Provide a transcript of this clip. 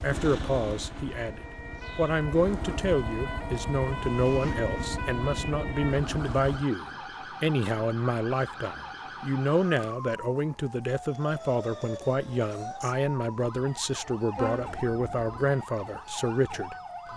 After a pause, he added, "What I'm going to tell you is known to no one else and must not be mentioned by you, anyhow in my lifetime. You know now that owing to the death of my father when quite young, I and my brother and sister were brought up here with our grandfather, Sir Richard.